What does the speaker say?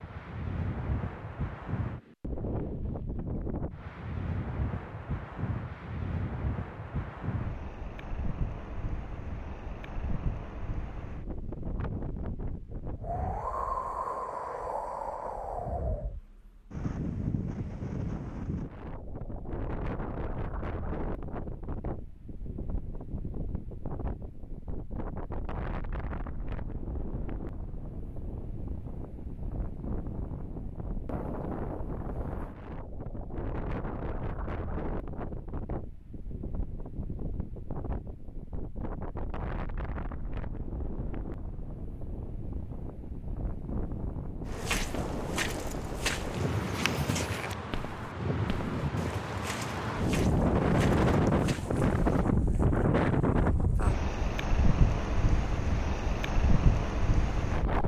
(no speech)